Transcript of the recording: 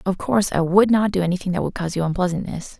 Of course, I would not do anything that would cause you unpleasantness.